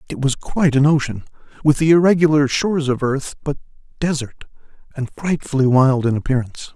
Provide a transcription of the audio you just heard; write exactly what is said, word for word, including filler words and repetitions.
It was quite an ocean, with the irregular shores of Earth, but desert, and frightfully wild in appearance.